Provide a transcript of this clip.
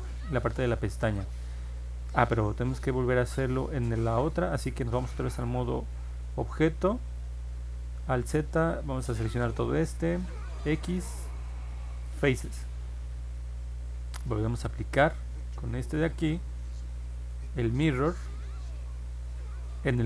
la parte de la pestaña. Pero tenemos que volver a hacerlo en la otra, así que nos vamos otra vez al modo objeto, al Z, vamos a seleccionar todo X, faces, volvemos a aplicar con este de aquí el mirror